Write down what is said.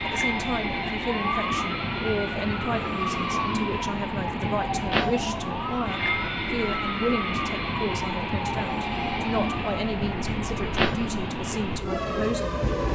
At the same time, if you fear infection, or for any private reasons, into which I have neither the right nor the wish to inquire, feel unwilling to take the course I have pointed out, do not by any means consider it your duty to accede to my proposal.